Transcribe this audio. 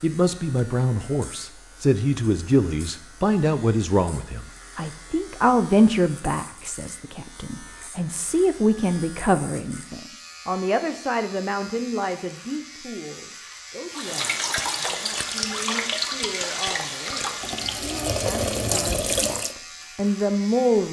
"It must be my brown horse," said he to his gillies. "Find out what is wrong with him." "I think I'll venture back," says the captain, "and see if we can recover anything." On the other side of the mountain lies a deep pool. Go to that. Perhaps you may meet here on the way. And the mole